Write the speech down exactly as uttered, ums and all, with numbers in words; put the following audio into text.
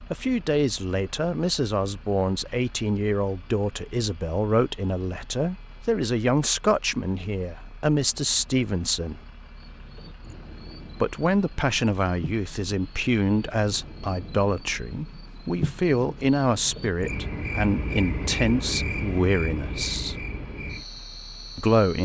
A few days later, Missus Osborne's eighteen-year-old daughter Isabel wrote in a letter, "There is a young Scotchman here, a Mister Stevenson." But when the passion of our youth is impugned as idolatry, we feel in our spirit an intense weariness. Glow